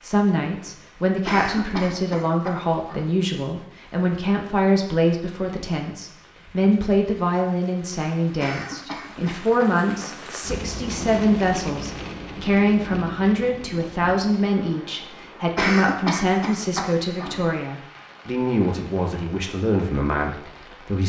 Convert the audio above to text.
Some nights, when the captain permitted a longer halt than usual, and when camp fires blazed before the tents, men played the violin and sang and danced. In 4 months 67 vessels, carrying from 100 to 1,000 men each, had come up from San Francisco to Victoria. He knew what it was that he wished to learn from the man, though he